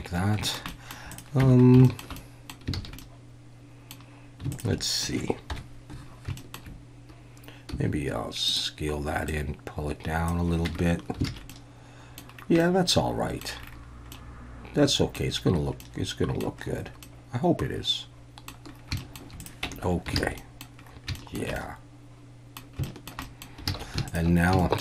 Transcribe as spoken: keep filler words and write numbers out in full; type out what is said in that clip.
that. Um, let's see. Maybe I'll scale that in, pull it down a little bit. Yeah, that's all right. That's okay. It's gonna look. It's gonna look good. I hope it is. Okay. Yeah. And now I'm